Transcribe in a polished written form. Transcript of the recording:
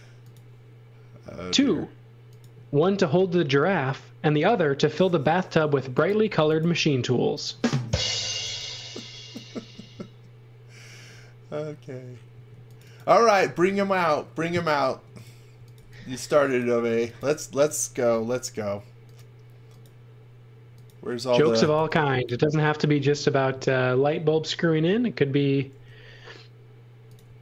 2. One to hold the giraffe, and the other to fill the bathtub with brightly colored machine tools. Okay. All right, bring him out. Bring him out. You started, Ove. Let's go. Let's go. Where's all jokes of all kinds? It doesn't have to be just about light bulb screwing in. It could be